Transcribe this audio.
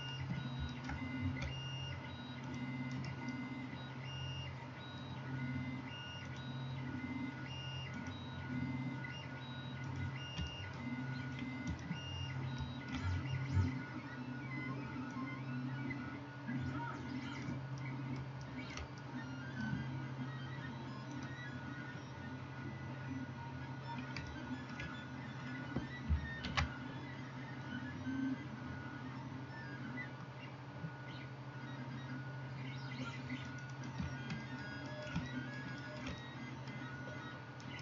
(no speech)